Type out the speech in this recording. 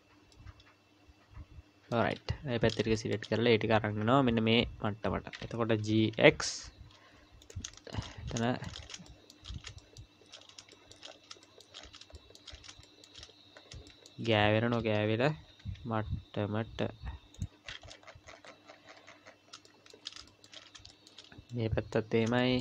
Right. මේ පැත්තට select කරලා ඒ ටික අරන් යනවා මෙන්න මේ මට්ටමට. එතකොට GX එතන ගෑවෙනවා ගෑවෙලා මට්ටමට මේ පැත්තත් එහෙමයි